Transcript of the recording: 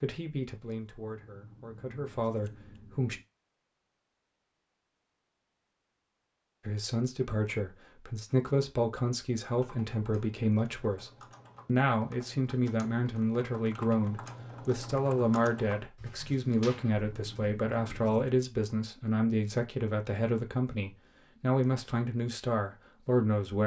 Could he be to blame toward her, or could her father, whom she after his son's departure, Prince Nicholas Bolkónski's health and temper became much worse. Now it seemed to me that Maranton literally groaned. With Stella Lamar dead, excuse me looking at it this way, but after all it is business, and I'm the executive at the head of the company. Now we must find a new star, Lord knows where.